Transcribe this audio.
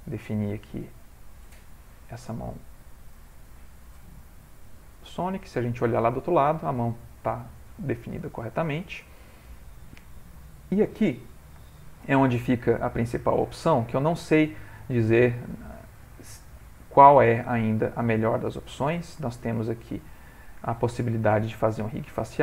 definir aqui essa mão Sonic. Se a gente olhar lá do outro lado, a mão está definida corretamente. E aqui é onde fica a principal opção, que eu não sei dizer qual é ainda a melhor das opções. Nós temos aqui a possibilidade de fazer um rig facial.